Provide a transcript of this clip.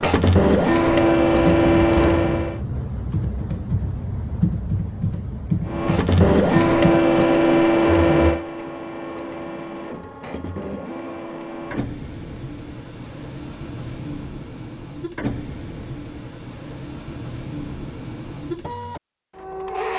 (no speech)